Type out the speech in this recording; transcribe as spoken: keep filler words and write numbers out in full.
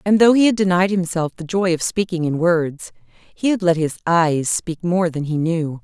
And though he had denied himself the joy of speaking in words, he had let his eyes speak more than he knew.